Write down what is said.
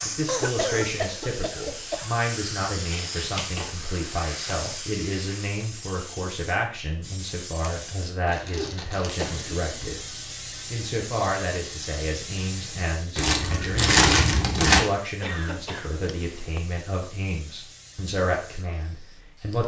This illustration is typical. Mind is not a name for something complete by itself. It is a name for a course of action insofar as that is intelligently directed. Insofar, that is to say, as aims, ends enter into the selection of means to further the attainment of aims. Aims are at command, and what